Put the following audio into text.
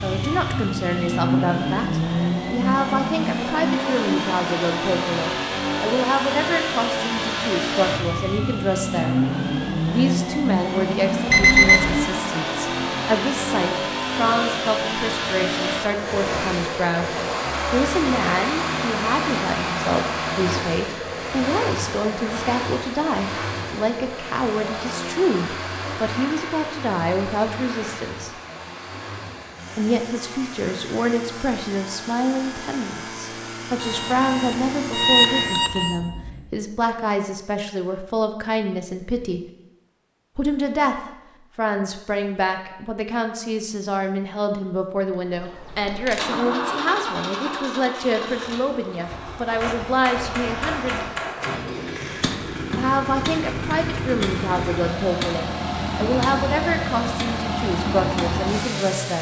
Oh, do not concern yourself about that. We have, I think, a private room in the Plaza del Popolo. I will have whatever it costs you to choose brought to us, and you can dress there. These two men were the executioner's assistants. At this sight, Franz felt the perspiration start forth upon his brow. Here was a man who had resigned himself to his fate, who was going to the scaffold to die, like a coward, it is true, but he was about to die without resistance, and yet his features wore an expression of smiling tenderness, such as Franz had never before witnessed in them. His black eyes especially were full of kindness and pity. "Put him to death!" Franz sprang back, but the Count seized his arm and held him before the window. "And your Excellency has one, which was lent to Prince Lobaniev, but I was obliged to pay 100. I have, I think, a private room in the Plaza del Popolo. I will have whatever it costs you to choose brought to us, and you can dress there."